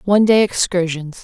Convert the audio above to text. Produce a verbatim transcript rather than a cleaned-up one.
one-day excursions.